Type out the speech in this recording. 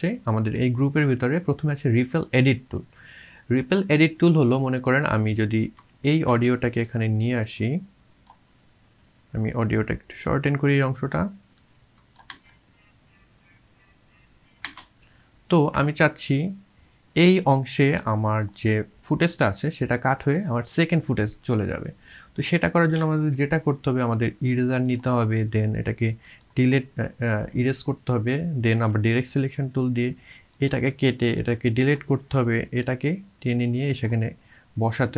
আমাদের এই গ্রুপের ভিতরে প্রথমে আছে রিপেল এডিট টুল। রিপেল এডিট টুল হলো, মনে করেন আমি যদি এই অডিওটাকে এখানে নিয়ে আসি, আমি অডিওটা একটু শর্টেন করি এই অংশটা। তো আমি চাচ্ছি এই অংশে আমার যে ফুটেজটা আছে সেটা কাট হয়ে আমার সেকেন্ড ফুটেজ চলে যাবে। তো সেটা করার জন্য আমাদের যেটা করতে হবে, আমাদের ইরেজার নিতে হবে, দেন এটাকে ইরেজ করতে হবে, দেন আবার ডাইরেক্ট সিলেকশন টুল দিয়ে এটাকে কেটে এটাকে ডিলিট করতে হবে, এটাকে টেনে নিয়ে সেখানে বসাতে